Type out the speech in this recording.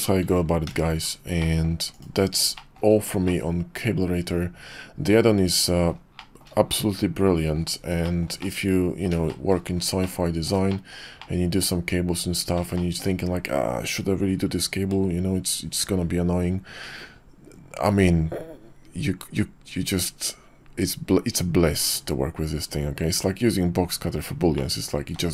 how you go about it, guys. And that's all from me on Cablerator. The add-on is absolutely brilliant, and if you work in sci-fi design and you do some cables and stuff and you're thinking like, should I really do this cable, it's gonna be annoying. I mean, you just, it's a bliss to work with this thing. Okay, it's like using box cutter for booleans. It's like you just